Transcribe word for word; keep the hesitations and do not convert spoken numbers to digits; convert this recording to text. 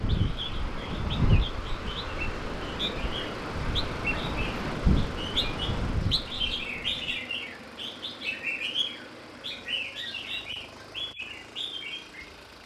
(no speech)